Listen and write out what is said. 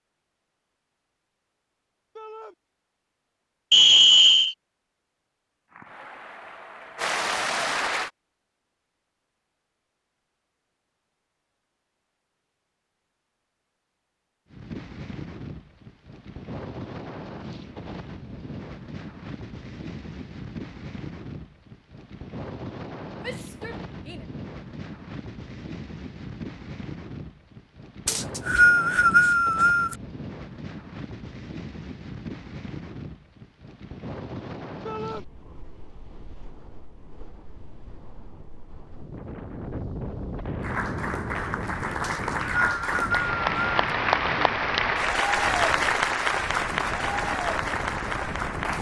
(no speech)